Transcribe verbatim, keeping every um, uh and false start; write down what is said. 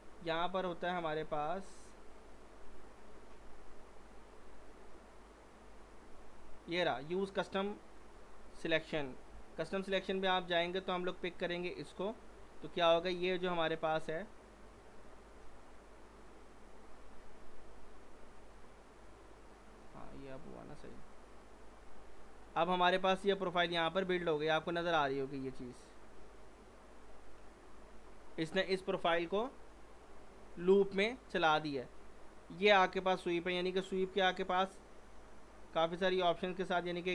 यहाँ पर होता है हमारे पास ये रहा use custom selection. Custom selection में आप जाएंगे तो हम लोग पिक करेंगे इसको, तो क्या होगा, ये जो हमारे पास है हाँ ये अब हुआ ना सही। अब हमारे पास ये प्रोफाइल यहाँ पर बिल्ड हो गई, आपको नज़र आ रही होगी ये चीज़। इसने इस प्रोफाइल को लूप में चला दिया। ये आपके पास स्वीप है, यानी कि स्वीप के आपके पास काफ़ी सारी ऑप्शन के साथ, यानी कि